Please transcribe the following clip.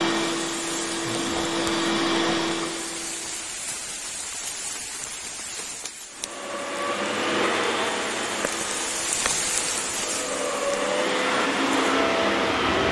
(no speech)